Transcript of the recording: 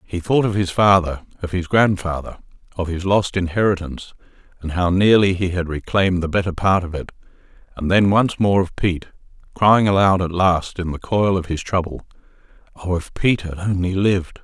He thought of his father, of his grandfather, of his lost inheritance, and how nearly he had reclaimed the better part of it, and then once more of Pete, crying aloud at last in the coil of his trouble, "Oh, if Pete had only lived!"